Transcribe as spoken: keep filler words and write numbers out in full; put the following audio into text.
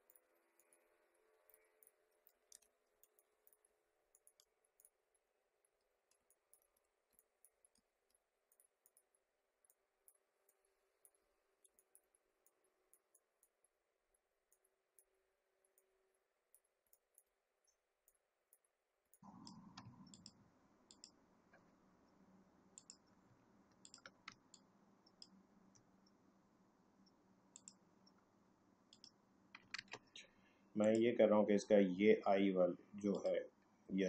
मैं ये कर रहा हूँ कि इसका ये आई वाला जो है ये